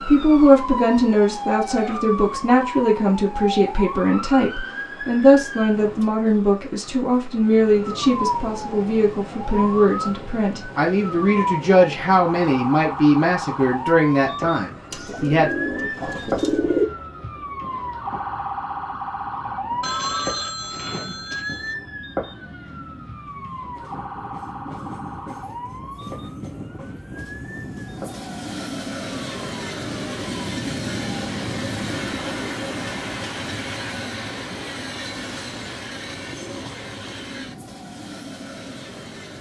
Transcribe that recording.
People who have begun to notice the outside of their books naturally come to appreciate paper and type, and thus learn that the modern book is too often merely the cheapest possible vehicle for putting words into print. I leave the reader to judge how many might be massacred during that time. He had...